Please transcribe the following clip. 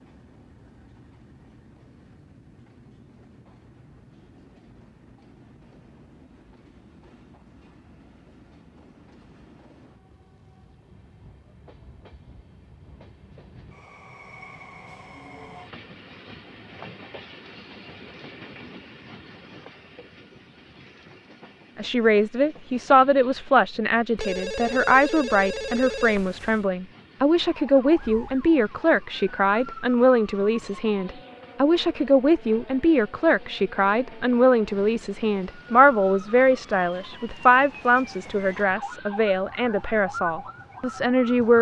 As she raised it, he saw that it was flushed and agitated, that her eyes were bright, and her frame was trembling. "I wish I could go with you and be your clerk," she cried, unwilling to release his hand. "I wish I could go with you and be your clerk," she cried, unwilling to release his hand. Marvel was very stylish, with 5 flounces to her dress, a veil, and a parasol. This energy were